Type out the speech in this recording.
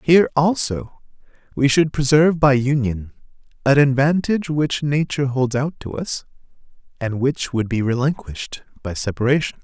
Here also, we should preserve by union an advantage which nature holds out to us, and which would be relinquished by separation.